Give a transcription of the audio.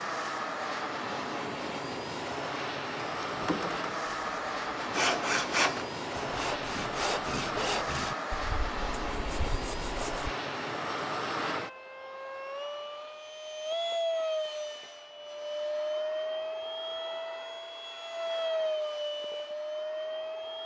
(no speech)